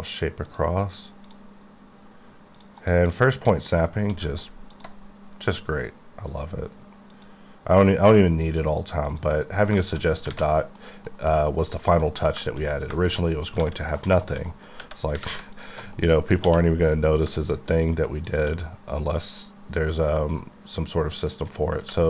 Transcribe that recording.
shape across. And first point snapping, just great. I love it. I don't even need it all the time, but having a suggestive dot was the final touch that we added. Originally, it was going to have nothing. It's like, you know, people aren't even going to notice as a thing that we did unless there's some sort of system for it. So